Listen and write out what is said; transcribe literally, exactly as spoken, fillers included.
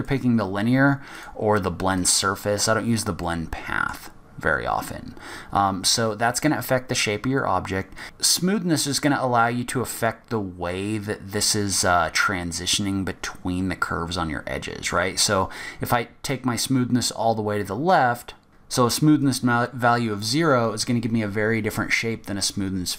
picking the linear or the blend surface. I don't use the blend path very often. Um, so that's going to affect the shape of your object. Smoothness is going to allow you to affect the way that this is uh, transitioning between the curves on your edges, right? So if I take my smoothness all the way to the left, so a smoothness value of zero is going to give me a very different shape than a smoothness